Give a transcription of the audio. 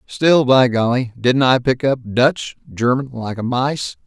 Still, by golly, didn't I pick up Dutch, German like a mice?